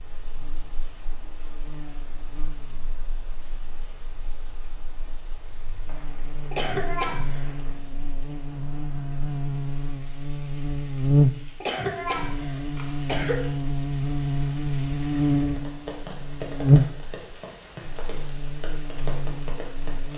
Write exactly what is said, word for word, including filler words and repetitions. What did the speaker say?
(no speech)